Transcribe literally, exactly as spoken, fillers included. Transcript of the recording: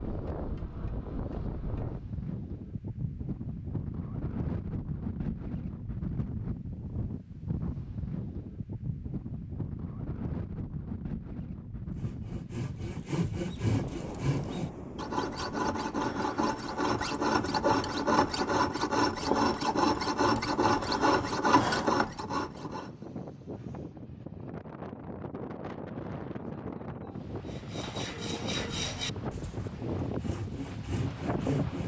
(no speech)